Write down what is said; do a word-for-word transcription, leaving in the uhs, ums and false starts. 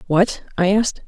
What? I asked.